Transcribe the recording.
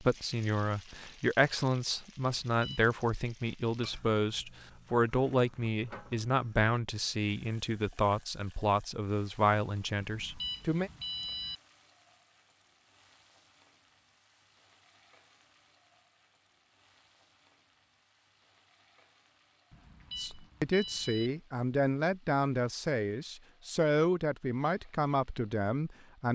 But, Signora, your Excellence must not therefore think me ill-disposed, for a dolt like me is not bound to see into the thoughts and plots of those vile enchanters. We did see, and then let down their sails, so that we might come up to them, and